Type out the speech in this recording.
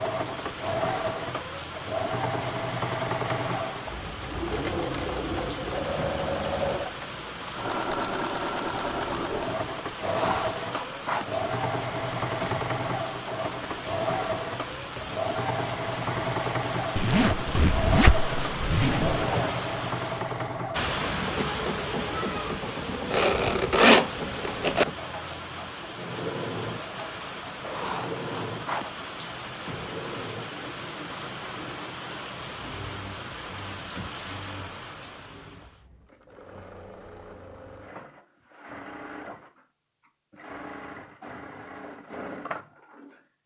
(no speech)